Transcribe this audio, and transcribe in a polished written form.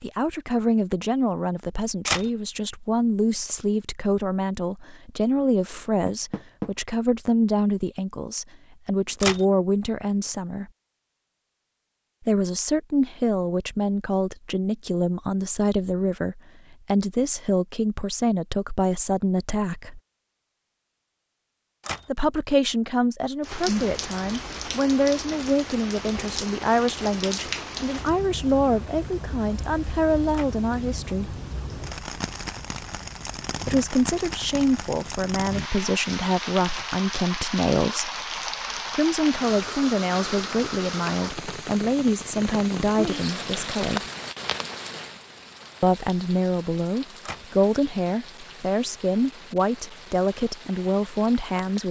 The outer covering of the general run of the peasantry was just one loose-sleeved coat or mantle, generally of frieze, which covered them down to the ankles, and which they wore winter and summer. There was a certain hill which men called Janiculum on the side of the river, and this hill King Porsenna took by a sudden attack. The publication comes at an appropriate time, when there is an awakening of interest in the Irish language and in Irish lore of every kind unparalleled in our history. It was considered shameful for a man of position to have rough, unkempt nails. Crimson-colored fingernails were greatly admired, and ladies sometimes dyed them this color. Above and narrow below, golden hair, fair skin, white, delicate, and well-formed hands